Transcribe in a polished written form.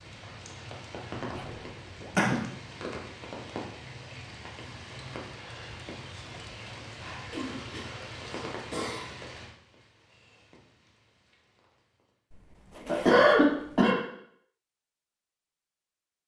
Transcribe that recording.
(no speech)